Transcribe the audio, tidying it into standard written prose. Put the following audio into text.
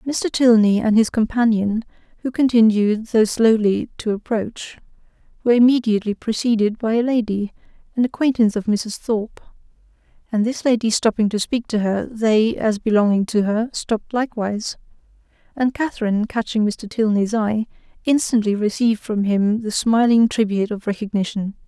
Mr. Tilney and his companion, who continued, though slowly, to approach, were immediately preceded by a lady, an acquaintance of Mrs. Thorpe, and this lady stopping to speak to her, they, as belonging to her, stopped likewise, and Catherine, catching Mr. Tilney's eye, instantly received from him the smiling tribute of recognition.